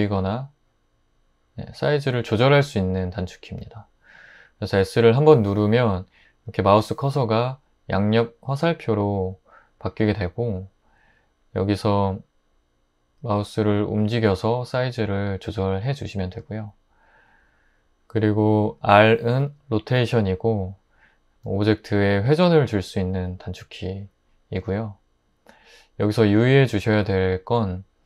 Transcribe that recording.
이거나 사이즈를 조절할 수 있는 단축키입니다. 그래서 S를 한번 누르면 이렇게 마우스 커서가 양옆 화살표로 바뀌게 되고, 여기서 마우스를 움직여서 사이즈를 조절해 주시면 되고요. 그리고 R은 로테이션이고 오브젝트에 회전을 줄 수 있는 단축키이고요. 여기서 유의해 주셔야 될 건